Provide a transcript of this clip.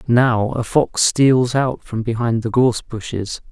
Now a fox steals out from behind the gorse bushes.